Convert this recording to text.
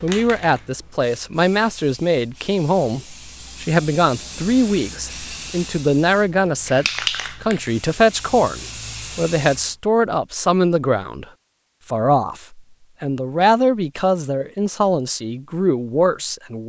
When we were at this place, my master's maid came home. She had been gone 3 weeks into the Narragansett country to fetch corn, where they had stored up some in the ground, far off, and the rather because their insolency grew worse and